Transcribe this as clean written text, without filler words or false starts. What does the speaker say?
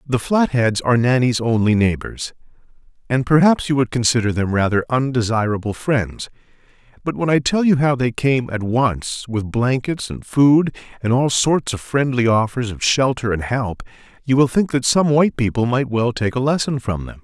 The flatheads are Nanny's only neighbors, and perhaps you would consider them rather undesirable friends. But when I tell you how they came at once with blankets and food and all sorts of friendly offers of shelter and help, you will think that some white people might well take a lesson from them.